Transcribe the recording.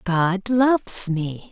Pod loves me.